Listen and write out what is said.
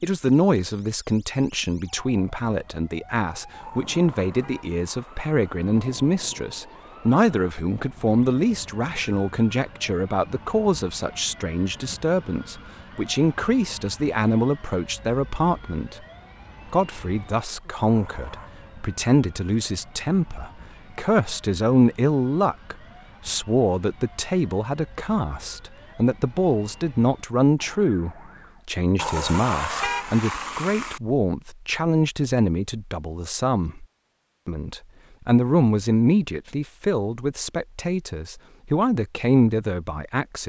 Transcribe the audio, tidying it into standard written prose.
It was the noise of this contention between Pallet and the ass which invaded the ears of Peregrine and his mistress, neither of whom could form the least rational conjecture about the cause of such strange disturbance, which increased as the animal approached their apartment. Godfrey, thus conquered, pretended to lose his temper, cursed his own ill luck, swore that the table had a cast, and that the balls did not run true, changed his mask, and with great warmth challenged his enemy to double the sum. And the room was immediately filled with spectators, who either came thither by accident